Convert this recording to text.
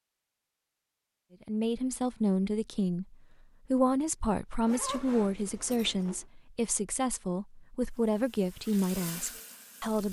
and made himself known to the king, who on his part promised to reward his exertions, if successful, with whatever gift he might ask. Held